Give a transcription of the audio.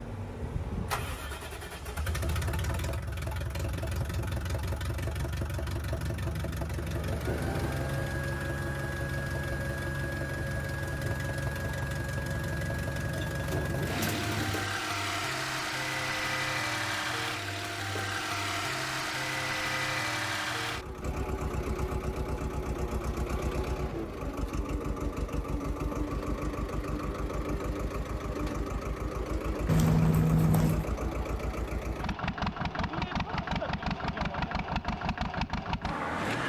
(no speech)